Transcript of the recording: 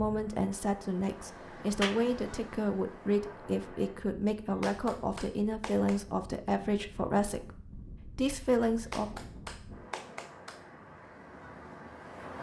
moment and set to next is the way the ticker would read if it could make a record of the inner feelings of the average thoracic. These feelings of